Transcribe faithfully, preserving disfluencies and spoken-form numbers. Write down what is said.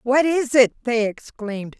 "What is it?" they exclaimed.